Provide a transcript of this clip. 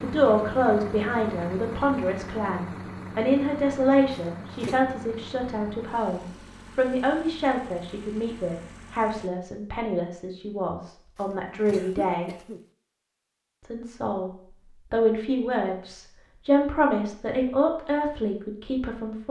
The door closed behind her with a ponderous clang, and in her desolation she felt as if shut out of home, from the only shelter she could meet with, houseless and penniless as she was, on that dreary day. And so, though in few words, Jem promised that if aught earthly could keep her from